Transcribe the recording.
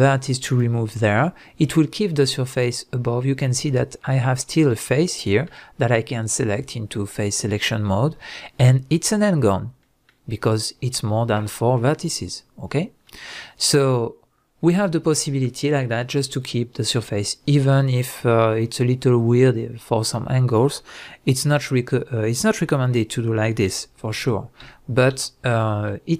that is to remove there. It will keep the surface above. You can see that I have still a face here that I can select into face selection mode, and it's an n-gon because it's more than 4 vertices, okay? So we have the possibility like that just to keep the surface, even if it's a little weird for some angles. It's not recommended to do like this for sure, but it